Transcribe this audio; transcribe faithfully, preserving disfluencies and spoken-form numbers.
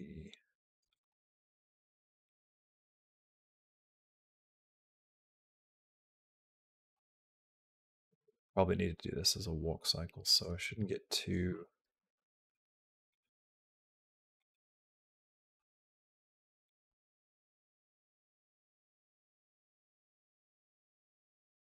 Probably need to do this as a walk cycle, so I shouldn't get too...